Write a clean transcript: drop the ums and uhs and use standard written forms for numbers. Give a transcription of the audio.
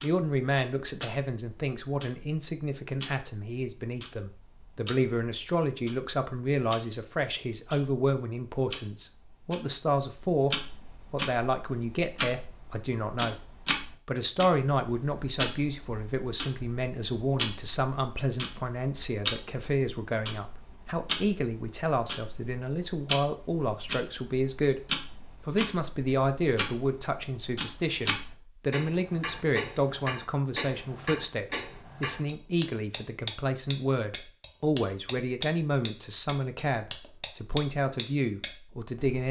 The ordinary man looks at the heavens and thinks what an insignificant atom he is beneath them. The believer in astrology looks up and realizes afresh his overwhelming importance. What the stars are for, what they are like when you get there, I do not know. But a starry night would not be so beautiful if it was simply meant as a warning to some unpleasant financier that cafes were going up. How eagerly we tell ourselves that in a little while all our strokes will be as good. For this must be the idea of the wood-touching superstition, that a malignant spirit dogs one's conversational footsteps, listening eagerly for the complacent word, always ready at any moment to summon a cab, to point out a view, or to dig an